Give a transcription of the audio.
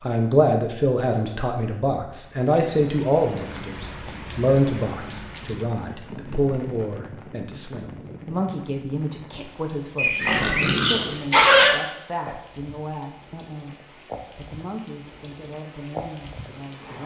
I am glad that Phil Adams taught me to box, and I say to all youngsters, learn to box, to ride, to pull an oar, and to swim. The monkey gave the image a kick with his foot. His foot remained fast in the lap. But the monkeys think it all belongs to them.